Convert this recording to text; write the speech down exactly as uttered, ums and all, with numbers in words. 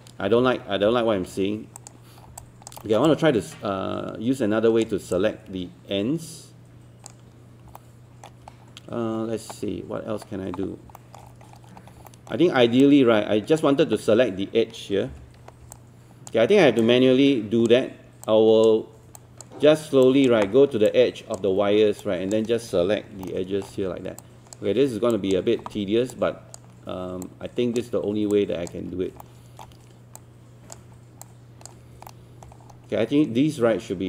I don't like I don't like what I'm seeing. Okay, I want to try to uh, use another way to select the ends. Uh, let's see, what else can I do? I think ideally, right, I just wanted to select the edge here. Okay, I think I have to manually do that. I will just slowly, right, go to the edge of the wires, right, and then just select the edges here like that. Okay, this is going to be a bit tedious, but um, I think this is the only way that I can do it. Okay, I think these, right, should be